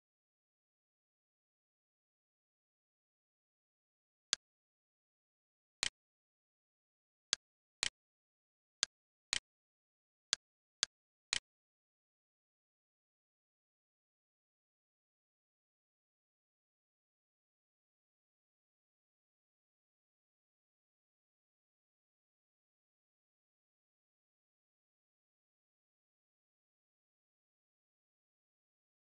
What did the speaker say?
(no speech)